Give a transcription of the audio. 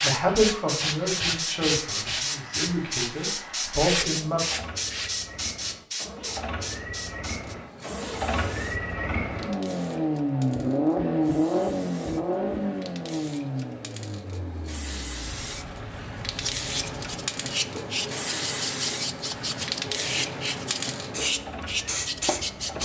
The habit of nurturing children is indicated both in